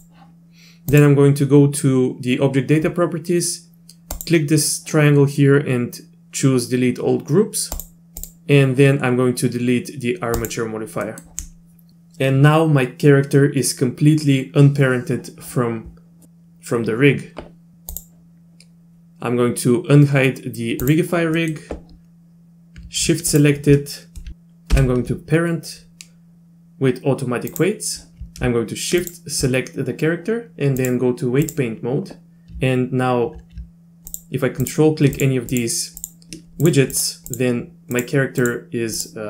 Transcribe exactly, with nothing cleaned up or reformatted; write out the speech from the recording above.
Then I'm going to go to the object data properties, click this triangle here and choose delete all groups. And then I'm going to delete the armature modifier. And now my character is completely unparented from, from the rig. I'm going to unhide the Rigify rig, shift select it. I'm going to parent with automatic weights. I'm going to shift select the character and then go to weight paint mode. And now if I control click any of these widgets, then my character is uh,